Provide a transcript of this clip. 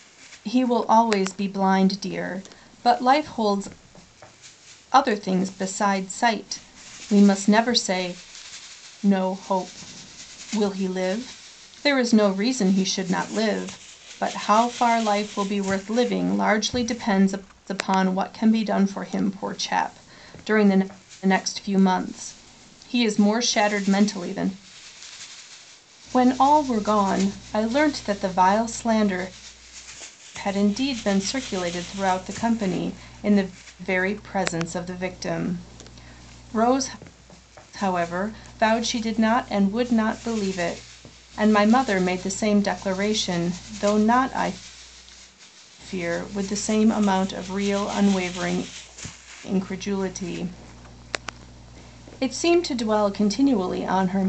He will always be blind, dear, but life holds other things besides sight. We must never say, no hope. Will he live? There is no reason he should not live, but how far life will be worth living largely depends upon what can be done for him, poor chap, during the next few months. He is more shattered mentally than... When all were gone, I learnt that the vile slander had indeed been circulated throughout the company in the very presence of the victim. Rose, however, vowed she did not and would not believe it, and my mother made the same declaration, though not, I fear, with the same amount of real, unwavering incredulity. It seemed to dwell continually on her